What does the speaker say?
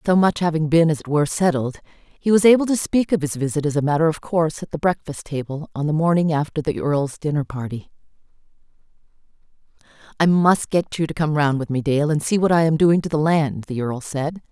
Though much having been, as it were, settled, he was able to speak of his visit as a matter of course at the breakfast table on the morning after the Earl's dinner party. "I must get you to come round with me, Dale, and see what I am doing to the land," the Earl said.